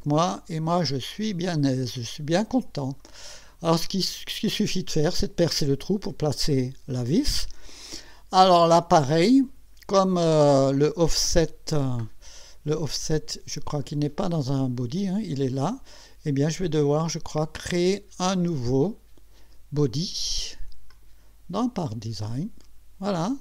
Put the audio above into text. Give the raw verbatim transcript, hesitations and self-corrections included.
moi, et moi je suis bien aise, je suis bien content. Alors ce qu'il ce qu'il suffit de faire, c'est de percer le trou pour placer la vis. Alors là pareil, comme euh, le offset, euh, le offset, je crois qu'il n'est pas dans un body, hein, il est là, eh bien je vais devoir, je crois, créer un nouveau body dans Part Design. Voilà.